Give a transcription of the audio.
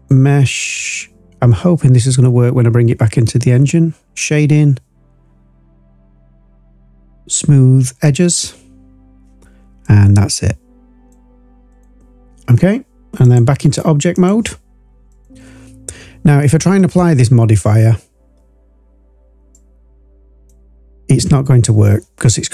mesh. I'm hoping this is going to work when I bring it back into the engine. Shading. Smooth edges. And that's it. Okay, and then back into object mode. Now, if I try and apply this modifier, it's not going to work because it's